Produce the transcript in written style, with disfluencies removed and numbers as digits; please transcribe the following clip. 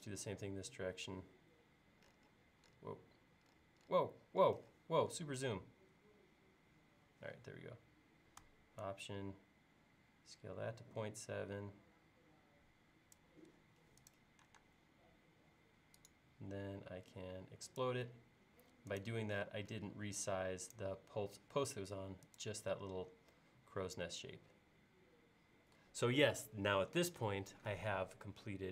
Do the same thing this direction. Whoa. Whoa, whoa, whoa, super zoom. All right, there we go. Option, scale that to 0.7. And then I can explode it. By doing that, I didn't resize the post that was on just that little crow's nest shape. So yes, now at this point, I have completed